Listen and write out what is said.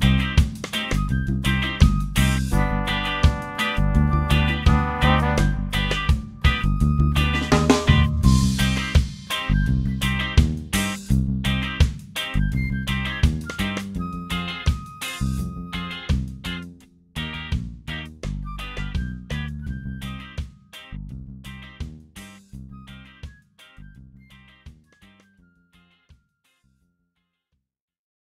(no speech)